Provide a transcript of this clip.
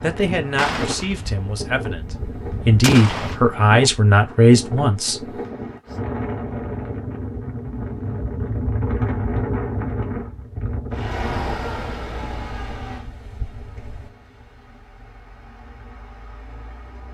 That they had not perceived him was evident. Indeed, her eyes were not raised once.